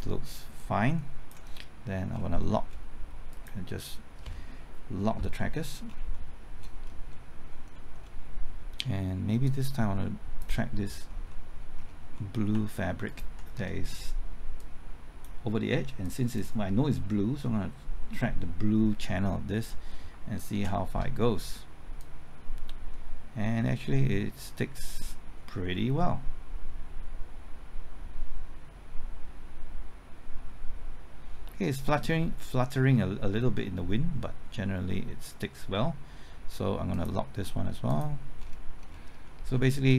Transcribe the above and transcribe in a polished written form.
looks fine. Then I'm gonna lock and just lock the trackers, and maybe this time I want to track this blue fabric that is over the edge, and since it's, I know it's blue, so I'm going to track the blue channel of this and see how far it goes. And actually it sticks pretty well. Okay, it's fluttering a little bit in the wind, but generally it sticks well. So I'm going to lock this one as well. So basically